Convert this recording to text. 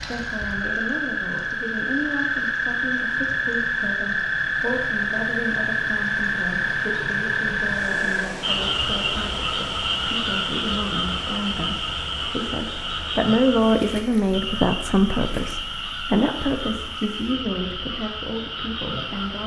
Therefore, it is inevitable to begin any lasting discovery of physical further, both in the gathering of a plant and world, which is usually there in that public teaching the moment and God. He said that no law is ever made without some purpose, and that purpose is usually to protect all the people and God.